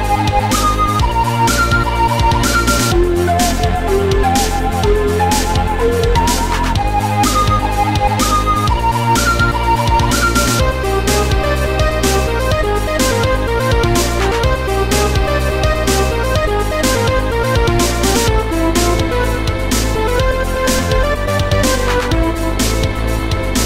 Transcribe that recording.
(no speech)